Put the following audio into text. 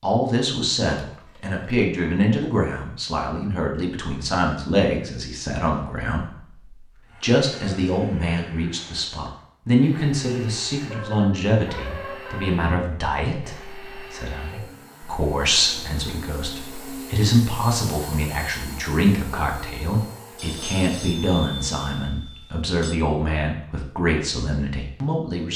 All this was settled, and a pig driven into the ground, slyly and hurriedly between Simon's legs as he sat on the ground, just as the old man reached the spot. "Then you consider the secret of longevity to be a matter of diet?" said I. "Of course," answered the ghost. "It is impossible for me to actually drink a cocktail." "It can't be done, Simon," observed the old man with great solemnity. Remotely